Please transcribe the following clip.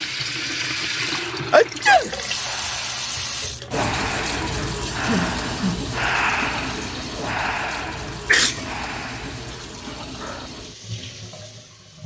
(no speech)